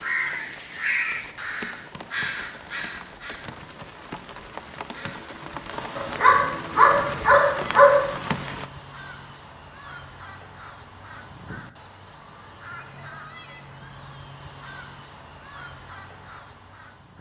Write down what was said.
(no speech)